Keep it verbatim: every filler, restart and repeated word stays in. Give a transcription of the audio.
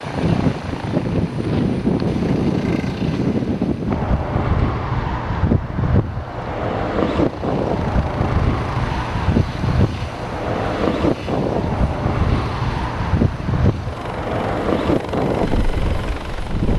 (no speech)